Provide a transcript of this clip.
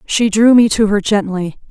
She drew me to her gently,